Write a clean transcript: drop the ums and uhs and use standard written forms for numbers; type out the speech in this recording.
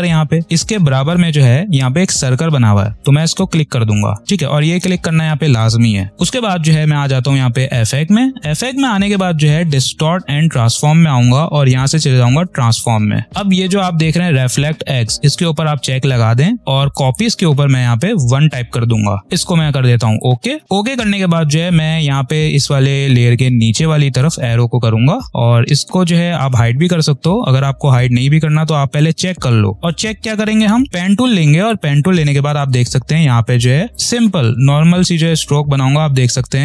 यहाँ पे इसके बराबर में जो है यहाँ पे एक सर्कल बना हुआ है, तो मैं इसको क्लिक कर दूंगा, ठीक है। और ये क्लिक करना यहाँ पे लाजमी है। उसके बाद जो है मैं आ जाता हूँ यहाँ पे इफेक्ट में। इफेक्ट में आने के बाद जो है डिस्टॉर्ट एंड ट्रांसफॉर्म में आऊंगा और यहाँ से चले जाऊंगा ट्रांसफॉर्म में। अब ये जो आप देख रहे हैं रिफ्लेक्ट एक्स, इसके ऊपर आप चेक लगा दें और कॉपीज के ऊपर मैं यहाँ पे 1 टाइप कर दूंगा। इसको मैं कर देता हूँ ओके। ओके करने के बाद जो है मैं यहाँ पे इस वाले लेयर के नीचे वाली तरफ एरो को करूंगा और इसको जो है आप हाइड भी कर सकते हो। अगर आपको हाइड नहीं भी करना तो आप पहले चेक कर लो। और चेक क्या करेंगे, हम पेन टूल लेंगे और पेन टूल लेने के बाद आप देख सकते हैं यहाँ पे जो है सिंपल नॉर्मल सी जो है स्ट्रोक बनाऊंगा। आप देख सकते हैं